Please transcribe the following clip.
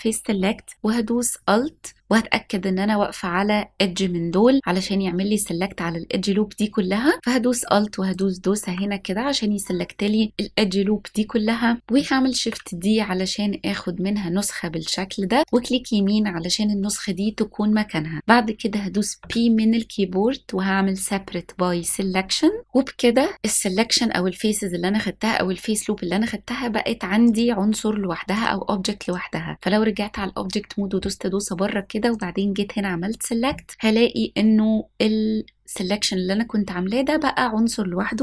فيس سيلكت وهدوس Alt وهتأكد ان انا واقفة على edge من دول علشان يعمل لي سيلكت على الإدج لوب دي كلها. فهدوس Alt وهدوس دوسة هنا كده عشان يسلكت لي الإدج لوب دي كلها، وهعمل شيفت دي علشان اخد منها نسخة بالشكل ده، وكليك يمين علشان النسخة دي تكون مكانها. بعد كده هدوس P من الكيبورد وهعمل separate by selection، وبكده السلكشن او الفيسز اللي انا خدتها او الفيس لوب اللي انا خدتها بقت عندي عنصر لوحدها او اوبجكت لوحدها. فلو رجعت على الاوبجكت مود ودوست دوسة بره كده وبعدين جيت هنا عملت سيلكت، هلاقي انه السلكشن اللي انا كنت عاملاه ده بقى عنصر لوحده